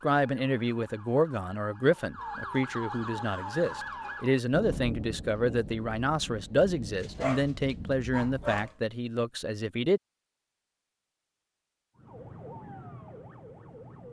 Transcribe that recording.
describe an interview with a gorgon or a griffin, a creature who does not exist. It is another thing to discover that the rhinoceros does exist and then take pleasure in the fact that he looks as if he did.